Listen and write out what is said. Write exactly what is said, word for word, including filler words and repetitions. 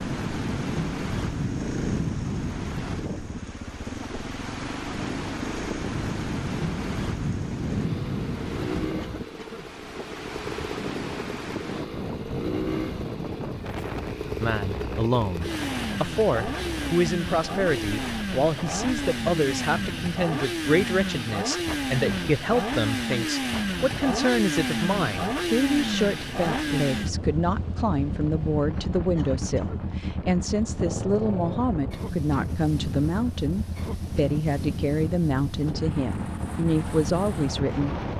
Man, alone. A four, who is in prosperity, while he sees that others have to contend with great wretchedness, and that he could help them, thinks, what concern is it of mine? Baby's short, fat legs could not climb from the board to the windowsill, and since this little Mohammed could not come to the mountain, Betty had to carry the mountain to him. Beneath was always written,